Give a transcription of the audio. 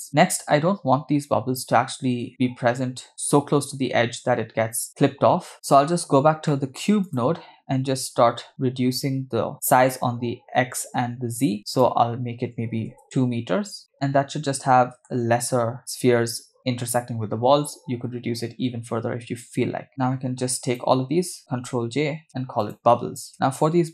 Next, I don't want these bubbles to actually be present so close to the edge that it gets clipped off. So I'll just go back to the cube node and just start reducing the size on the X and the Z. So I'll make it maybe 2 meters, and that should just have lesser spheres intersecting with the walls. You could reduce it even further if you feel like. Now I can just take all of these, Ctrl J, and call it bubbles. Now for these